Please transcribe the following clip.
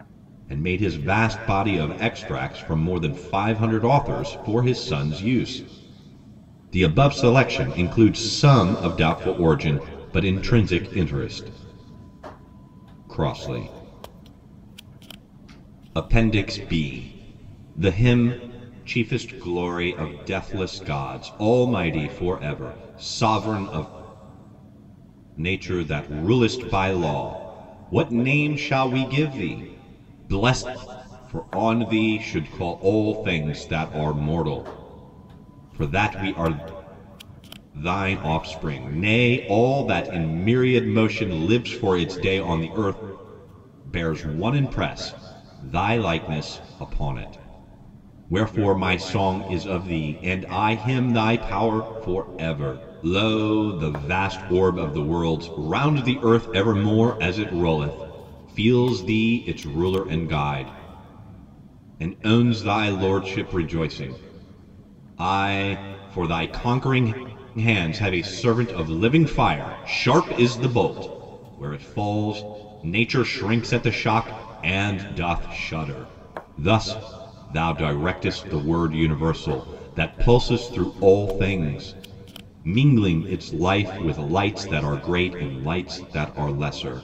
and made his vast body of extracts from more than 500 authors for his son's use. The above selection includes some of doubtful origin but intrinsic interest. Crossley. Appendix B. The hymn, Chiefest glory of deathless gods, almighty forever, sovereign of nature that rulest by law, what name shall we give thee? Blessed, for on thee should call all things that are mortal, for that we are thine offspring, nay, all that in myriad motion lives for its day on the earth bears one impress, thy likeness upon it. Wherefore my song is of thee, and I hymn thy power forever. Lo, the vast orb of the worlds, round the earth evermore as it rolleth, feels thee its ruler and guide, and owns thy lordship rejoicing. I, for thy conquering hands, have a servant of living fire, sharp is the bolt. Where it falls, nature shrinks at the shock, and doth shudder. Thus thou directest the word universal, that pulses through all things, mingling its life with lights that are great and lights that are lesser.